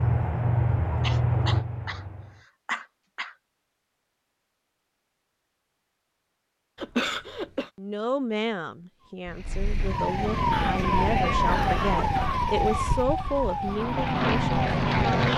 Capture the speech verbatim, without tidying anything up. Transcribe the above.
"No, ma'am," he answered, with a look I never shall forget. It was so full of mingled patience